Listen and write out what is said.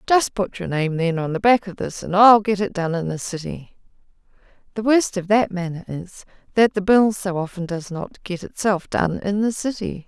Just put your name then on the back of this, and I'll get it done in the city. The worst of that matter is that the bill so often does not get itself done in the city.